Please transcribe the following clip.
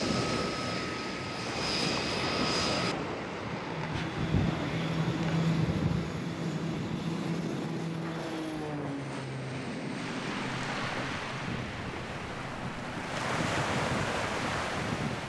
(no speech)